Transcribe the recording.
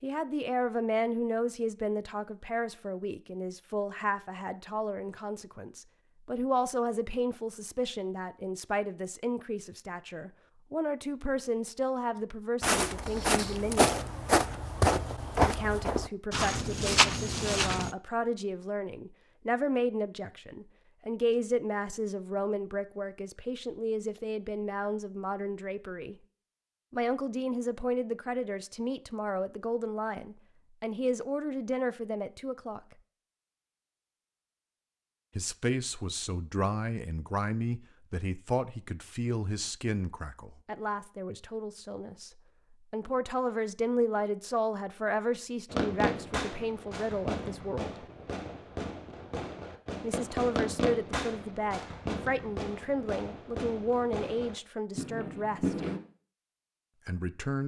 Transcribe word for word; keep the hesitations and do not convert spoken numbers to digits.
He had the air of a man who knows he has been the talk of Paris for a week and is full half a head taller in consequence, but who also has a painful suspicion that, in spite of this increase of stature, one or two persons still have the perversity to think him diminutive. The Countess, who professed to think her sister-in-law a prodigy of learning, never made an objection, and gazed at masses of Roman brickwork as patiently as if they had been mounds of modern drapery. My Uncle Dean has appointed the creditors to meet tomorrow at the Golden Lion, and he has ordered a dinner for them at two o'clock. His face was so dry and grimy that he thought he could feel his skin crackle. At last there was total stillness, and poor Tulliver's dimly lighted soul had forever ceased to be vexed with the painful riddle of this world. Missus Tulliver stood at the foot of the bed, frightened and trembling, looking worn and aged from disturbed rest, and returned